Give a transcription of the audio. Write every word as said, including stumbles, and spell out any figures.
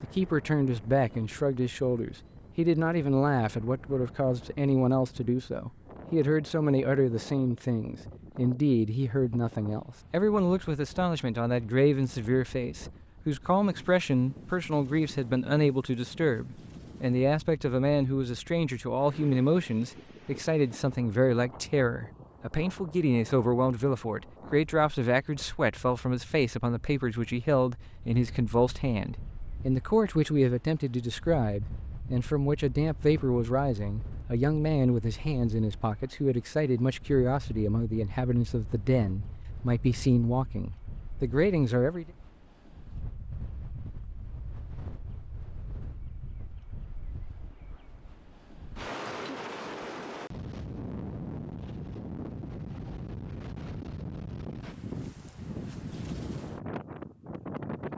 The keeper turned his back and shrugged his shoulders. He did not even laugh at what would have caused anyone else to do so. He had heard so many utter the same things. Indeed, he heard nothing else. Everyone looked with astonishment on that grave and severe face, whose calm expression personal griefs had been unable to disturb, and the aspect of a man who was a stranger to all human emotions excited something very like terror. A painful giddiness overwhelmed Villefort. Great drops of acrid sweat fell from his face upon the papers which he held in his convulsed hand. In the court which we have attempted to describe, and from which a damp vapor was rising, a young man with his hands in his pockets, who had excited much curiosity among the inhabitants of the den, might be seen walking. The gratings are every day.